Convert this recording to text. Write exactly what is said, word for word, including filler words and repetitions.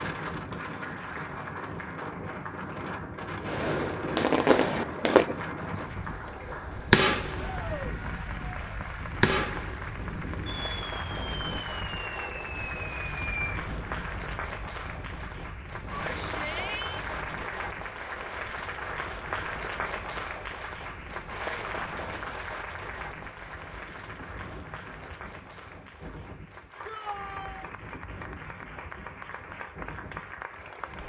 (no speech)